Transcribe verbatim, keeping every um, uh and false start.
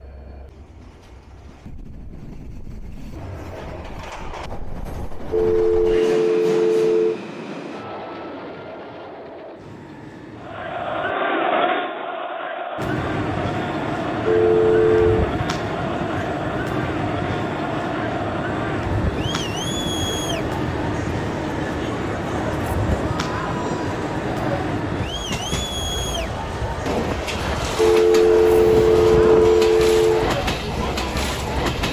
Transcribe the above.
(no speech)